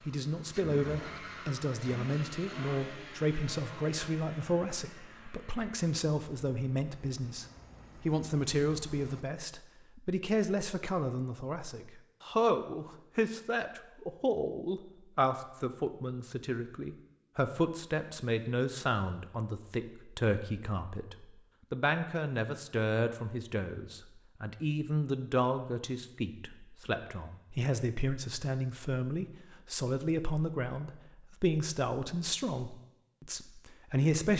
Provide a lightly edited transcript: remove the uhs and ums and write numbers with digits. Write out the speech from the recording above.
He does not spill over, as does the Alimentive, nor drape himself gracefully like the Thoracic, but planks himself as though he meant business. He wants the materials to be of the best, but he cares less for colour than the Thoracic. "How is that all?" asked the footman satirically. Her footsteps made no sound on the thick Turkey carpet. The banker never stirred from his doze, and even the dog at his feet slept on. He has the appearance of standing firmly, solidly upon the ground, of being stalwart and strong, and he especially